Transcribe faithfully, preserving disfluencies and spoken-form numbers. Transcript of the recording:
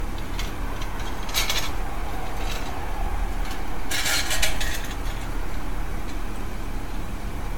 (no speech)